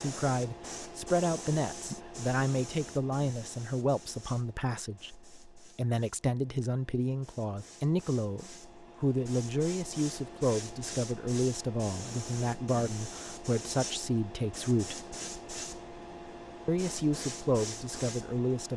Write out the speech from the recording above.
who cried, "Spread out the nets, that I may take the lioness and her whelps upon the passage," and then extended his unpitying claws, and Niccolò, who the luxurious use of cloves discovered earliest of all, within that garden where such seed takes root.